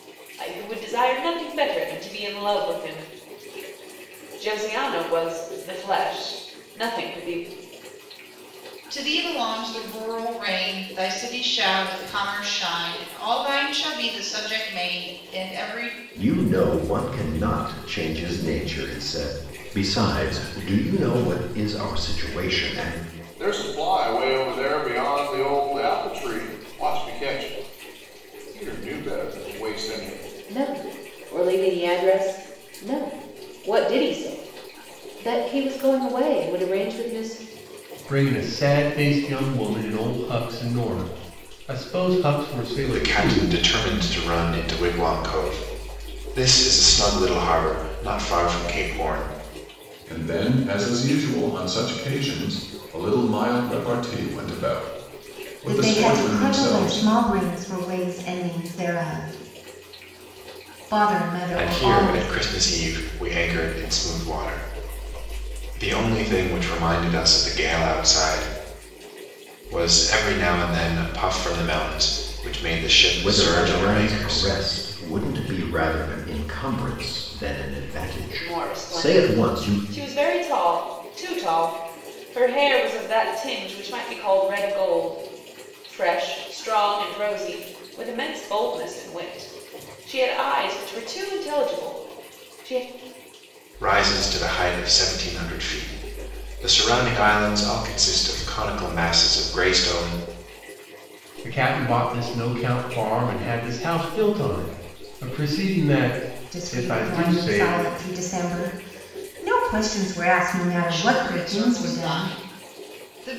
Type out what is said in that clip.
I would desire nothing better than to be in love with him. Josiana was the flesh, nothing could be. To thee belongs the rural reign, thy city shall with commerce shine, all thine shall be the subject made, and every... You know one cannot change his nature, it said. Besides, do you know what is our situation, and... There's a fly way over there beyond the old apple tree. Watch me catch it. Peter knew better than to waste any. No. Or leave me the address? No. What did he say? That he was going away and would arrange with Miss... Bringing a sad-faced young woman and old Hucks and Nora. I suppose Hucks were sailors. The captain determined to run into Wigwam Cove. This is a snug little harbor, not far from Cape Horn. And then, as is usual on such occasions, a little mild repartee went about. With the they had to cuddle their small rings for ways and means thereof. Father and mother and here, at Christmas Eve, we anchored in smooth water. The only thing which reminded us of the gale outside was every now and then a puff from the mountains, which made the ship surge over anchors. Rest wouldn't it be rather an encumbrance than an advantage? Say at once you... She was very tall, too tall. Her hair was of that tinge which might be called red gold. Fresh, strong, and rosy, with immense boldness and wit. She had eyes which were too intelligible. Rises to the height of 1,700 feet. The surrounding islands all consist of conical masses of gray stone. The captain bought this no-count farm and had this house built on it. A proceeding that, if I do say it... December. No questions were asked no matter what great things were done.